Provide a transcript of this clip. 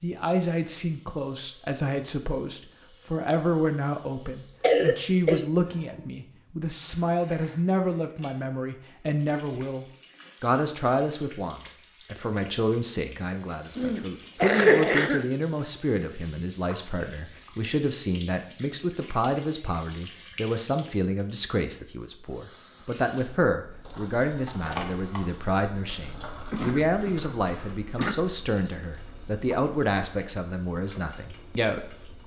The eyes I had seen closed, as I had supposed, forever were now open, and she was looking at me with a smile that has never left my memory and never will. God has tried us with want, and for my children's sake I am glad of such relief. Had we looked into the innermost spirit of him and his life's partner, we should have seen that, mixed with the pride of his poverty, there was some feeling of disgrace that he was poor, but that with her, regarding this matter, there was neither pride nor shame. The realities of life had become so stern to her that the outward aspects of them were as nothing. Gout.